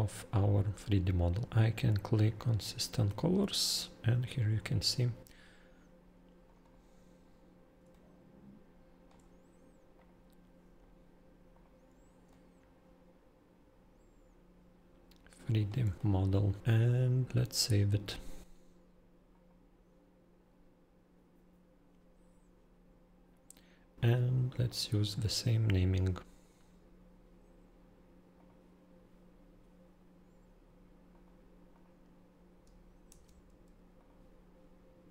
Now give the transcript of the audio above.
of our 3D model. I can click consistent colors, and here you can see model, and let's save it. And let's use the same naming.